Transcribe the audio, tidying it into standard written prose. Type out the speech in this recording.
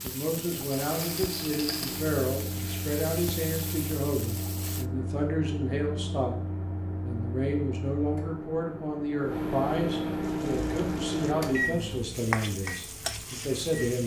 Moses went out into the city to Pharaoh and spread out his hands to Jehovah, and the thunders and hail stopped, and the rain was no longer poured upon the earth. Spies, they couldn't see how defenseless the land is. But they said to him,